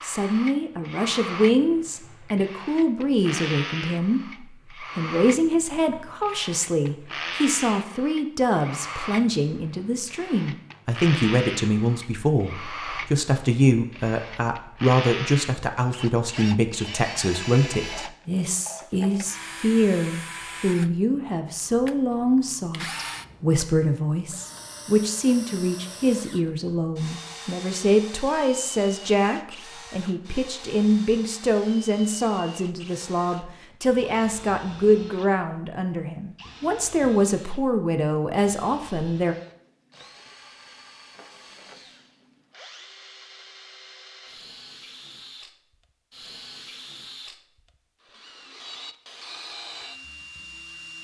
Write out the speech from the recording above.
Suddenly, a rush of wings and a cool breeze awakened him, and raising his head cautiously, he saw 3 doves plunging into the stream. I think you read it to me once before, just after just after Alfred Austin Biggs of Texas wrote it. This is Fear, whom you have so long sought, whispered a voice, which seemed to reach his ears alone. Never saved twice, says Jack, and he pitched in big stones and sods into the slob, till the ass got good ground under him. Once there was a poor widow, as often there...